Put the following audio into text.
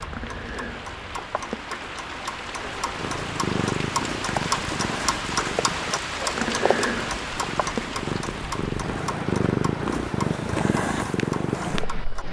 (no speech)